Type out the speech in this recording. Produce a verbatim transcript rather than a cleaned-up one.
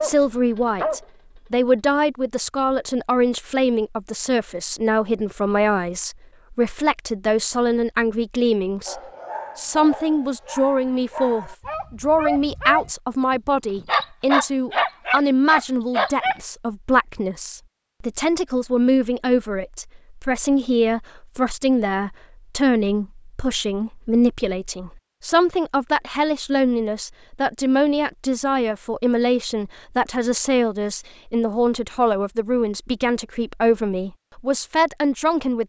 silvery white. They were dyed with the scarlet and orange flaming of the surface, now hidden from my eyes, reflected those sullen and angry gleamings. Something was drawing me forth, drawing me out of my body into unimaginable depths of blackness. The tentacles were moving over it, pressing here, thrusting there, turning, pushing, manipulating. Something of that hellish loneliness, that demoniac desire for immolation that has assailed us in the haunted hollow of the ruins began to creep over me, was fed and drunken with